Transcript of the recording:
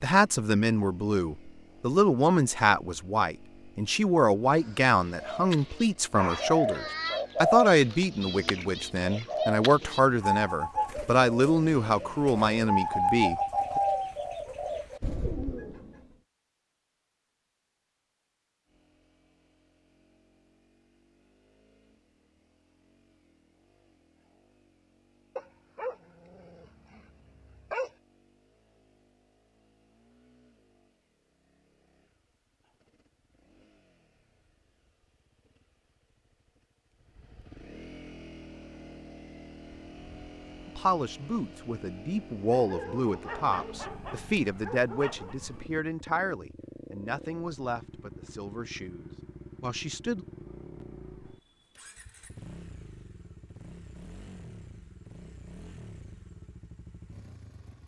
The hats of the men were blue. The little woman's hat was white, and she wore a white gown that hung in pleats from her shoulders. I thought I had beaten the wicked witch then, and I worked harder than ever, but I little knew how cruel my enemy could be. Polished boots with a deep wall of blue at the tops. The feet of the dead witch had disappeared entirely, and nothing was left but the silver shoes. While she stood